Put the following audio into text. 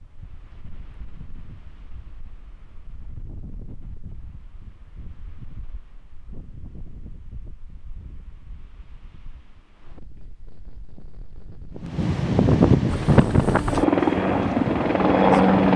(no speech)